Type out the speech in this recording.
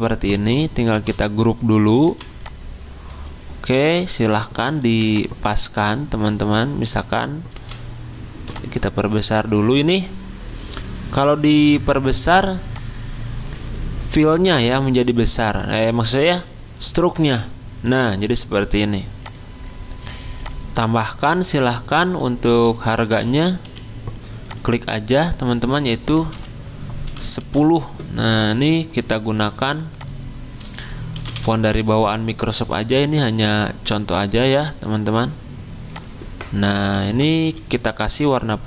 seperti ini, tinggal kita grup dulu. Oke, silahkan dipaskan teman-teman. Misalkan kita perbesar dulu ini. Kalau diperbesar fillnya ya menjadi besar, maksudnya struknya. Nah, jadi seperti ini. Tambahkan silahkan untuk harganya, klik aja teman-teman, yaitu 10. Nah, ini kita gunakan font dari bawaan Microsoft aja, ini hanya contoh aja ya teman-teman. Nah, ini kita kasih warna